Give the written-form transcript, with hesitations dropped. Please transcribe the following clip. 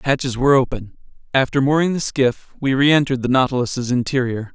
Hatches were open. After mooring the skiff, we re-entered the Nautilus's interior.